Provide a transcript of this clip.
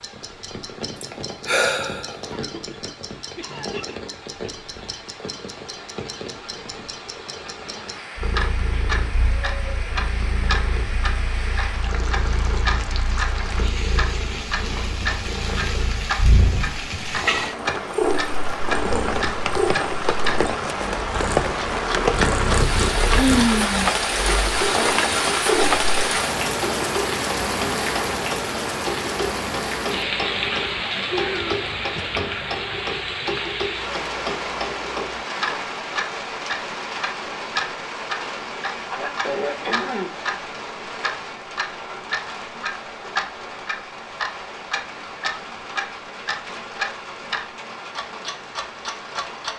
(no speech)